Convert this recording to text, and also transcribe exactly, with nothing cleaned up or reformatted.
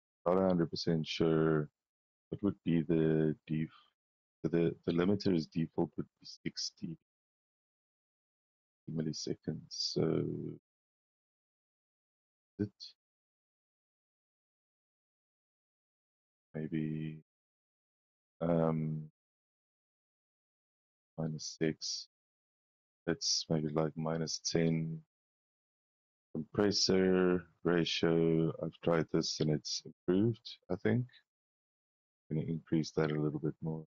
Not one hundred percent sure what would be the def the the limiter's default would be sixty milliseconds. So it maybe um minus six. That's maybe like minus ten. Compressor ratio, I've tried this and it's improved, I think. I'm going to increase that a little bit more.